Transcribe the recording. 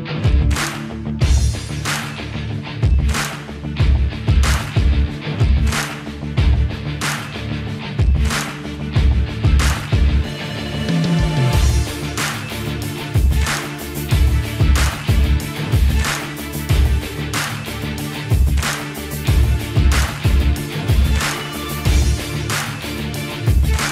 (no speech)